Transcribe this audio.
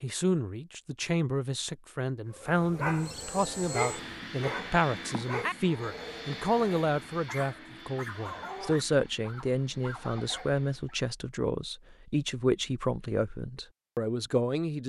He soon reached the chamber of his sick friend and found him tossing about in a paroxysm of fever and calling aloud for a draught of cold water. Still searching, the engineer found a square metal chest of drawers, each of which he promptly opened. Where I was going, he